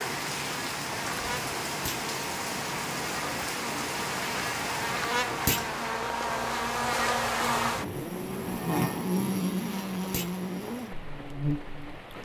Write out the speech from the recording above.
(no speech)